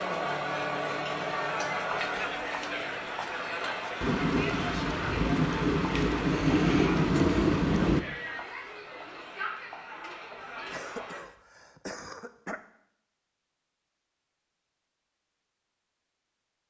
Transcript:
(no speech)